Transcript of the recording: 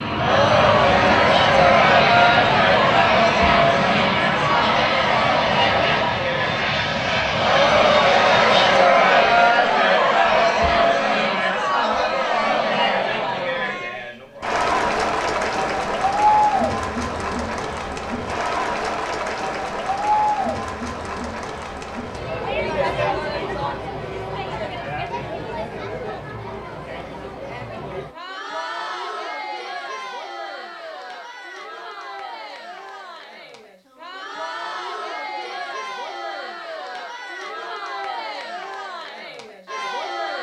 (no speech)